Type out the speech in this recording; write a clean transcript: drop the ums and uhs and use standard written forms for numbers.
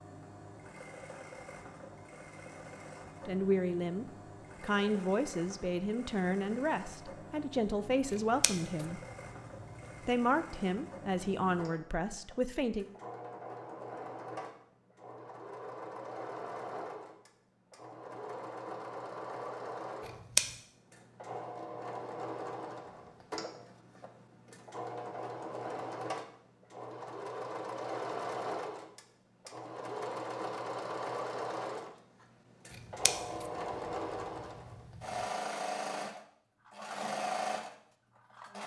and weary limb. Kind voices bade him turn and rest, and gentle faces welcomed him. They marked him, as he onward pressed, with fainting